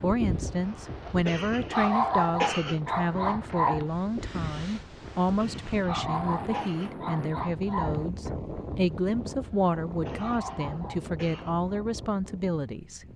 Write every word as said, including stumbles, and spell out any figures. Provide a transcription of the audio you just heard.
For instance, whenever a train of dogs had been traveling for a long time, almost perishing with the heat and their heavy loads, a glimpse of water would cause them to forget all their responsibilities.